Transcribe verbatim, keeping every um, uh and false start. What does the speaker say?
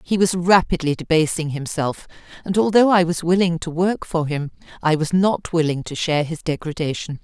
He was rapidly debasing himself, and although I was willing to work for him, I was not willing to share his degradation.